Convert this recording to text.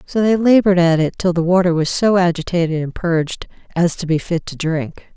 So they labored at it till the water was so agitated and purged as to be fit to drink.